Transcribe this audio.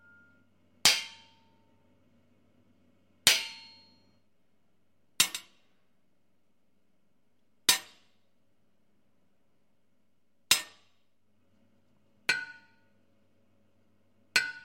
(no speech)